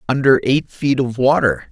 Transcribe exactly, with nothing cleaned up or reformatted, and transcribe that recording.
under eight feet of water.